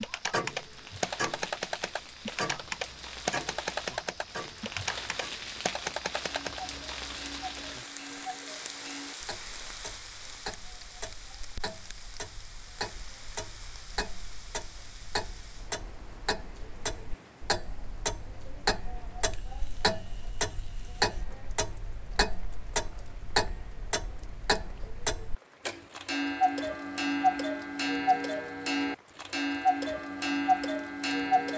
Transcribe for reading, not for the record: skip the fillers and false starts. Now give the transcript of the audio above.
(no speech)